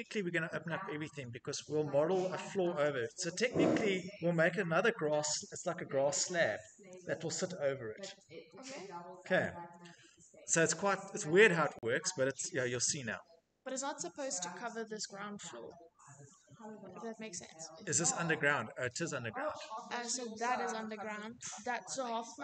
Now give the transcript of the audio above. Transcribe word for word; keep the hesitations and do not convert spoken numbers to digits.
technically we're going to open up everything because we'll model a floor over it. So technically we'll make another grass, it's like a grass slab that will sit over it. Okay. So it's quite, it's weird how it works, but it's, yeah, you'll see now. But it's not supposed to cover this ground floor. If that makes sense. Is this underground? Oh, it is underground. Uh, so that is underground. That's so half